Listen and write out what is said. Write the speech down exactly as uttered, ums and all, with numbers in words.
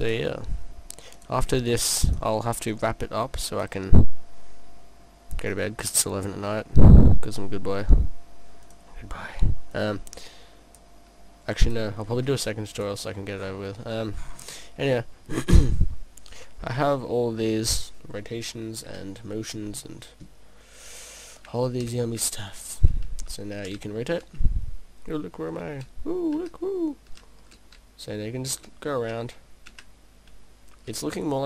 So yeah, after this I'll have to wrap it up so I can go to bed because it's eleven at night, because I'm a good boy. Goodbye. Um, actually no, I'll probably do a second tutorial so I can get it over with. Um, anyway, I have all these rotations and motions and all of these yummy stuff. So now you can rotate. Oh, look, where am I? Ooh, look, woo! So now you can just go around. It's looking more like